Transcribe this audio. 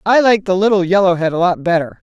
I like the little yellowhead a lot better.